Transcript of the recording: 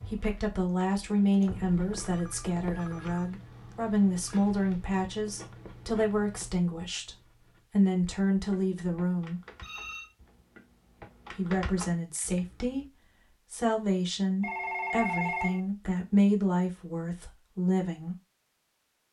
He picked up the last remaining embers that had scattered on the rug, rubbing the smoldering patches till they were extinguished, and then turned to leave the room. He represented safety, salvation, everything that made life worth living.